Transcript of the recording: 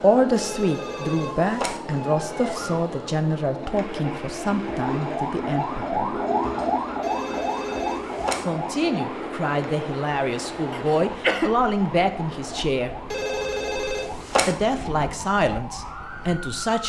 All the suite drew back, and Rostov saw the general talking for some time to the emperor. "Continue," cried the hilarious schoolboy, lolling back in his chair. A death-like silence, and to such